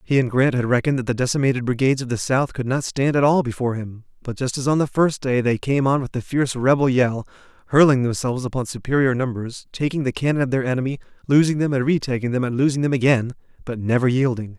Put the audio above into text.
He and Grant had reckoned that the decimated brigades of the South could not stand at all before him, but just as on the first day they came on with the fierce rebel yell, hurling themselves upon superior numbers, taking the cannon of their enemy, losing them and retaking them and losing them again, but never yielding.